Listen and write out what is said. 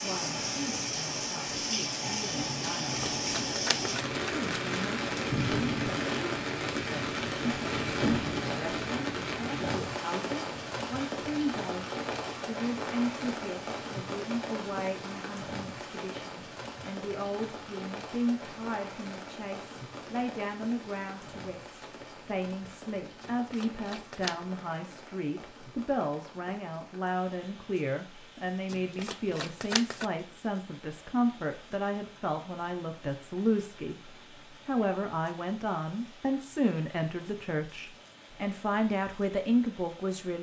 Once in doubt, the wolf and Cypriots were riding away on a hunting expedition, and the old king, being tired from the chase, lay down on the ground to rest, feigning sleep. As we passed down the high street, the bells rang out loud and clear, and they made me feel the same slight sense of discomfort that I had felt when I looked at Zaluski. However, I went on, and soon entered the church. And find out where the Ingeborg was really